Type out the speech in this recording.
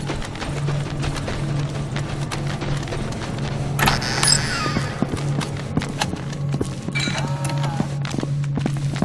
(no speech)